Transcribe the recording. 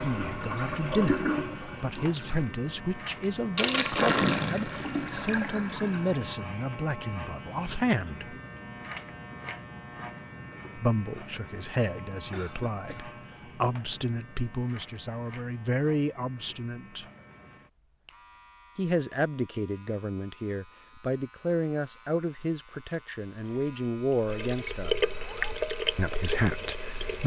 He had gone out to dinner, but his 'prentice, which is a very clever lad, sent him some medicine in a blacking bottle, offhand." Bumble shook his head as he replied, "Obstinate people, Mr. Sowerberry, very obstinate." "He has abdicated government here by declaring us out of his protection and waging war against us." Up his hat.